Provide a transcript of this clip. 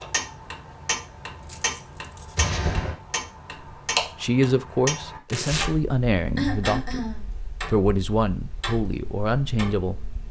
She is, of course, essentially unerring the doctrine, for what is one, holy or unchangeable,